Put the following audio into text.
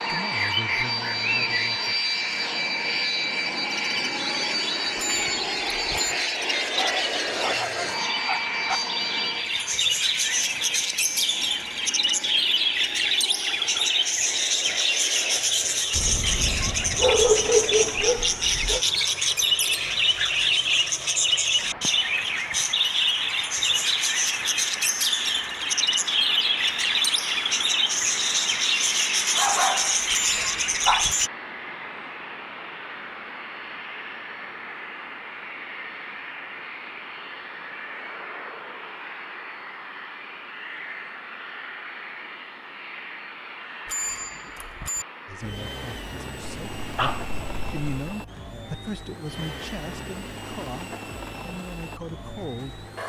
And you know, at first it was my chest and cough, and then I caught a cold.